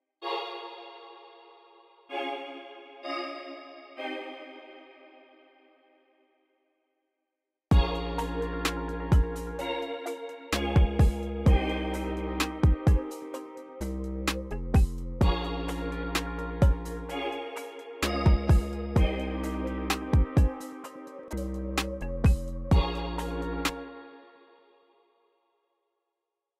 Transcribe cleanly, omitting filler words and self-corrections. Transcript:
(no speech)